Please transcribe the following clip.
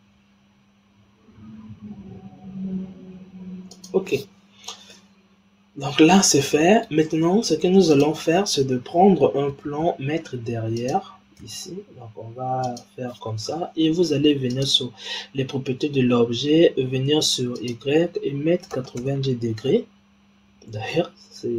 Ok. Donc là, c'est fait. Maintenant, ce que nous allons faire, c'est de prendre un plan, mettre derrière, ici. Donc, on va faire comme ça. Et vous allez venir sur les propriétés de l'objet, venir sur Y et mettre 90 degrés. D'ailleurs, c'est